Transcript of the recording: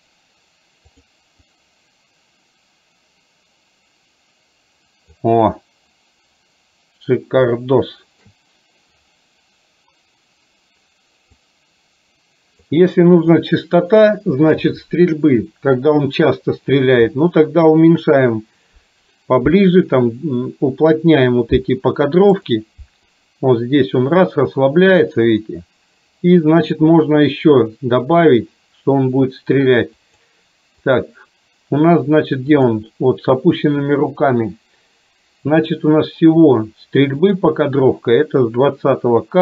О, шикардос. Если нужна частота, значит, стрельбы, когда он часто стреляет, ну тогда уменьшаем поближе, там уплотняем вот эти покадровки. Вот здесь он раз расслабляется, видите. И значит можно еще добавить, что он будет стрелять. Так, у нас, значит, где он? Вот с опущенными руками. Значит, у нас всего стрельбы покадровка, это с 20-го